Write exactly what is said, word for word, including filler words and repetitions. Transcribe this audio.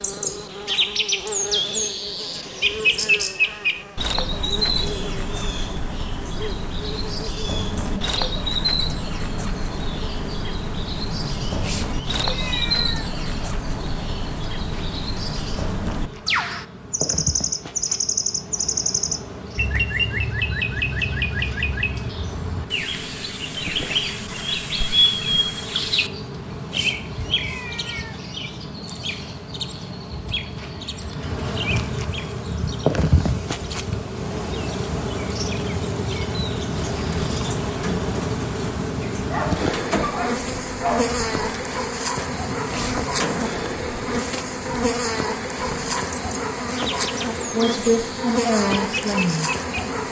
Was this an error, Slimmy?